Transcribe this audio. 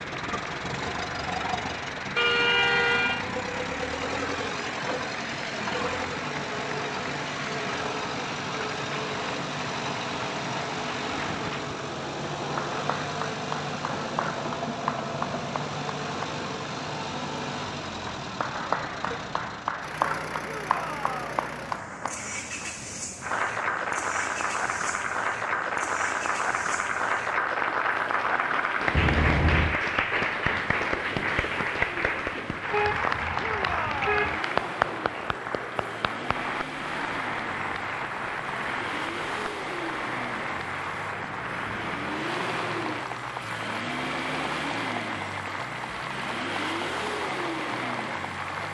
(no speech)